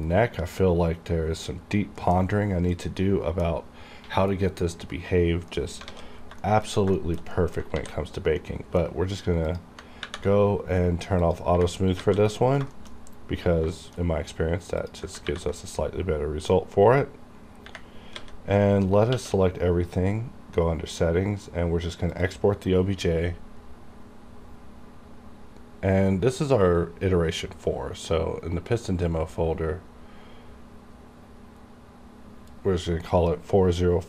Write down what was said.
Neck, I feel like there is some deep pondering I need to do about how to get this to behave just absolutely perfect when it comes to baking. But we're just gonna go and turn off auto smooth for this one, because in my experience that just gives us a slightly better result for it. And let us select everything, go under settings, and we're just going to export the OBJ. And this is our iteration 4, so in the piston demo folder we're just going to call it 404